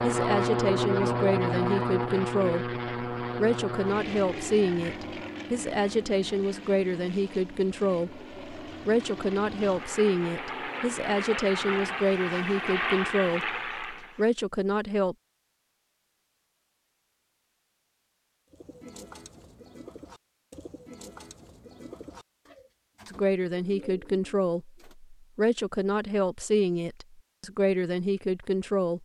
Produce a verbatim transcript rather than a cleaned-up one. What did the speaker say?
His agitation was greater than he could control. Rachel could not help seeing it. His agitation was greater than he could control. Rachel could not help seeing it. His agitation was greater than he could control. Rachel could not help. Greater than he could control. Rachel could not help seeing it. Greater than he could control.